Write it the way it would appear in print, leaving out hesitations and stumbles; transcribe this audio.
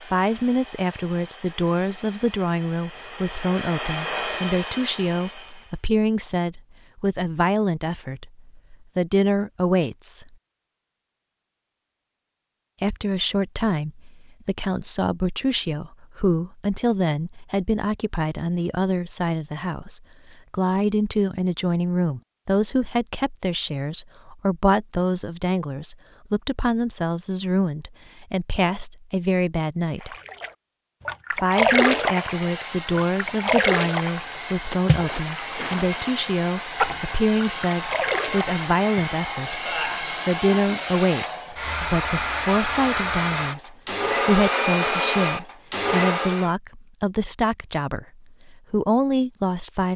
5 minutes afterwards, the doors of the drawing room were thrown open, and Bertuccio, appearing, said, with a violent effort, "The dinner awaits." After a short time, the Count saw Bertuccio, who, until then, had been occupied on the other side of the house, glide into an adjoining room. Those who had kept their shares, or bought those of Danglars, looked upon themselves as ruined, and passed a very bad night. 5 minutes afterwards, the doors of the drawing room were thrown open, and Bertuccio, appearing, said, with a violent effort, "The dinner awaits." But the foresight of Danglars, who had sold his shares, and of the luck of the stock jobber, who only lost 5